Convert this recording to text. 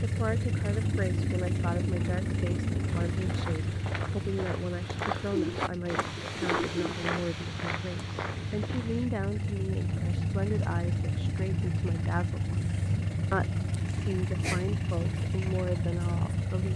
Before I took heart of grace, when I thought of my dark face and haunting shame, hoping that when I should be grown up, I might count as nothing worthy of her grace. Then she leaned down to me and her splendid eyes looked straight into my dazzled one, not seemed to find fault in more than I'll believe.